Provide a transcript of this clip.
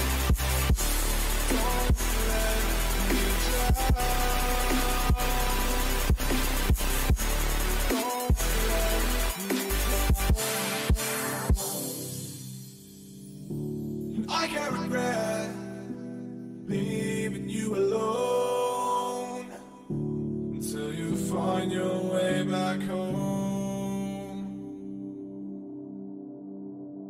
I can't regret leaving you alone until you find your way back home.